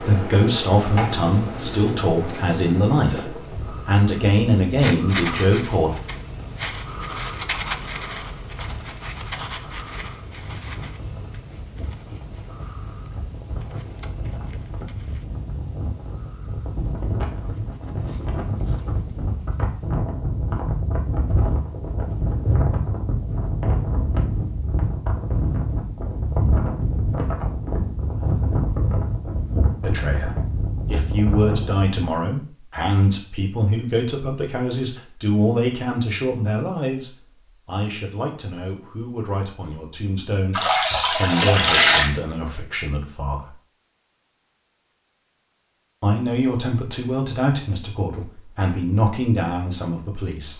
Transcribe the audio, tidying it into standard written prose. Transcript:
The ghost of her tongue still talked as in the life, and again did Joe call. If you were to die tomorrow, and people who go to public houses do all they can to shorten their lives, I should like to know who would write upon your tombstone, tender husband and affectionate father. I know your temper too well to doubt it, Mr. Caudle, and be knocking down some of the police.